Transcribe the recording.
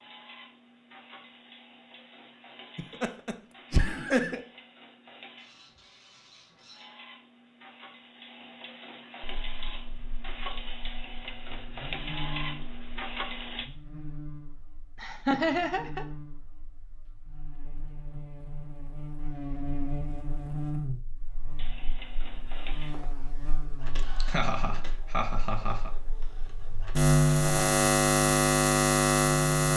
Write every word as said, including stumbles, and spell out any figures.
(no speech)